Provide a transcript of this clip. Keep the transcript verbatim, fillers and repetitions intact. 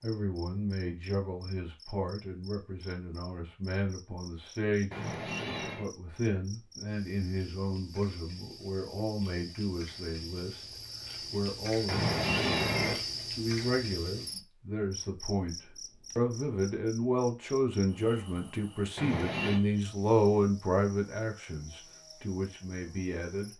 Everyone may juggle his part and represent an honest man upon the stage, but within and in his own bosom, where all may do as they list, where all is to be regular, there's the point. A vivid and well-chosen judgment to perceive it in these low and private actions, to which may be added